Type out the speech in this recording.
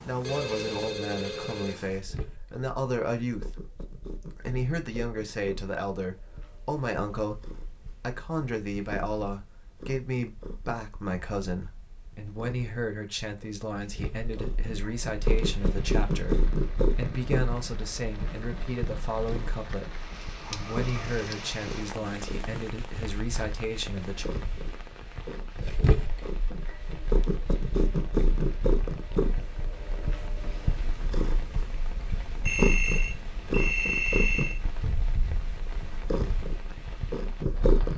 Now one was an old man of comely face, and the other a youth. And he heard the younger say to the elder, "O my uncle, I conjure thee by Allah, give me back my cousin." And when he heard her chant these lines he ended his recitation of the chapter, and began also to sing, and repeated the following couplet. And when he heard her chant these lines he ended his recitation of the